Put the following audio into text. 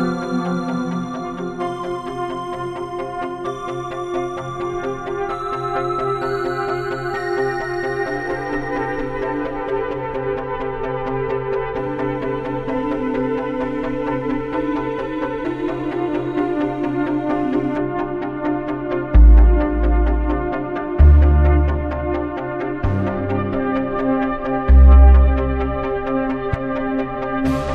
(no speech)